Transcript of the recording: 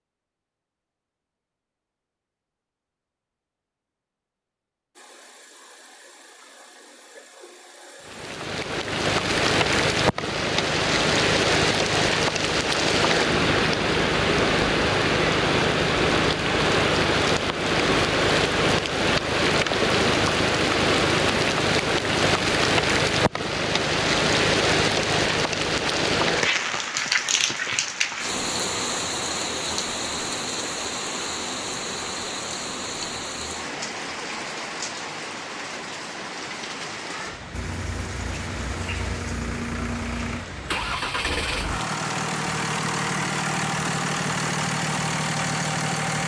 (no speech)